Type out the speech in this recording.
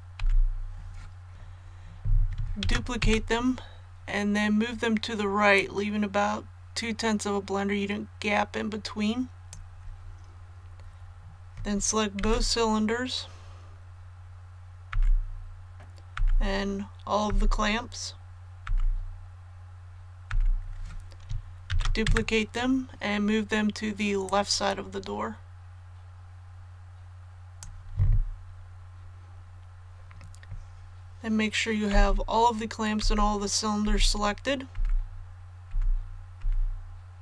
duplicate them, and then move them to the right, leaving about 2/10 of a blender unit gap in between. Then select both cylinders and all of the clamps. Duplicate them and move them to the left side of the door. Then make sure you have all of the clamps and all of the cylinders selected.